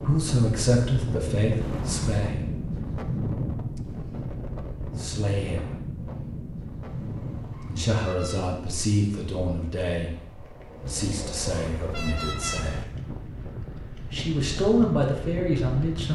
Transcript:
Whoso accepteth the faith, spare him. Slay him. And Shahrazad perceived the dawn of day, ceased to say her permitted say. She was stolen by the fairies on Midsummer